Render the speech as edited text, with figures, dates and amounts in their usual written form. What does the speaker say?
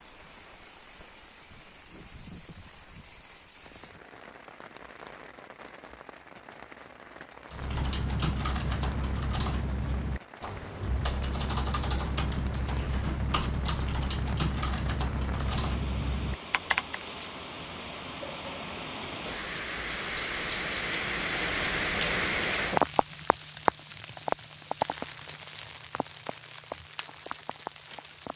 (no speech)